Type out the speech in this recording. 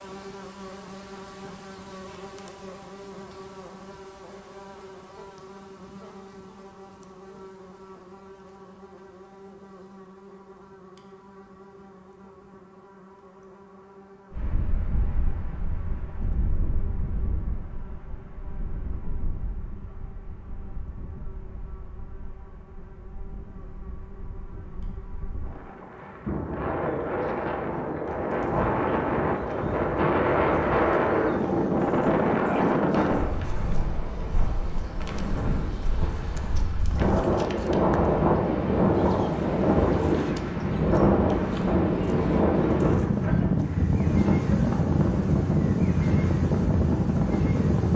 (no speech)